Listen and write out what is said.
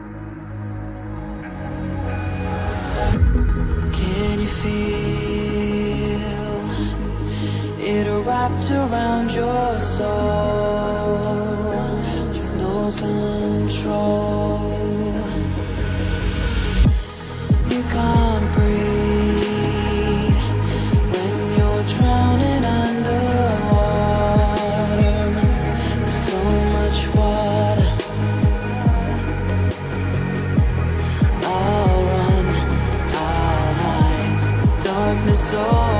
Can you feel it wrapped around your soul with no control? You can't breathe when you're drowning underwater. There's so much water. I'll run, I'll hide, darkness all